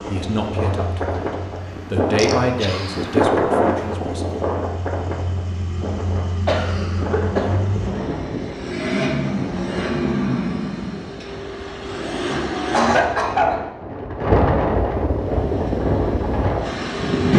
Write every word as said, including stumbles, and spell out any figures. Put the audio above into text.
He is not yet up to that, though day by day his desperate fortunes possible.